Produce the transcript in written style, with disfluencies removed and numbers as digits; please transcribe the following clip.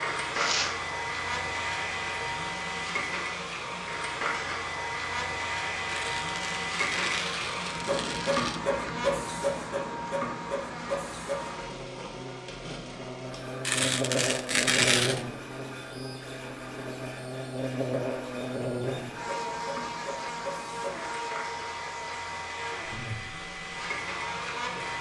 (no speech)